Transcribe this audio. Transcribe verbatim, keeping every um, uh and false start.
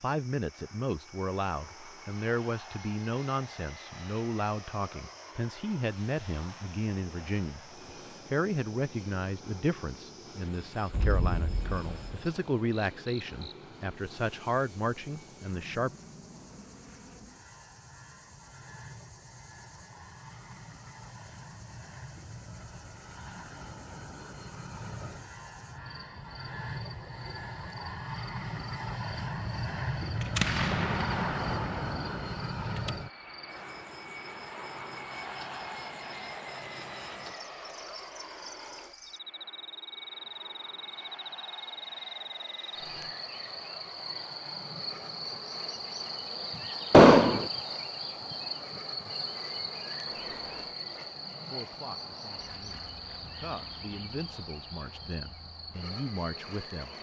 Five minutes at most were allowed, and there was to be no nonsense, no loud talking, since he had met him again in Virginia. Harry had recognized a difference in this South Carolina colonel, the physical relaxation after such hard marching and the sharp four o'clock this afternoon, because the Invincibles marched then, and you march with them.